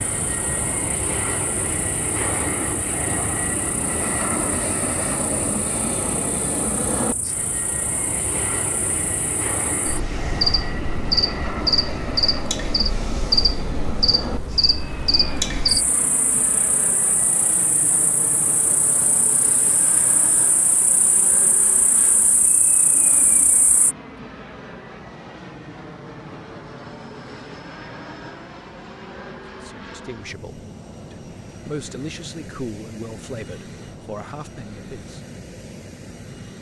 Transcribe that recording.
Distinguishable. Most deliciously cool and well flavoured for a halfpenny apiece.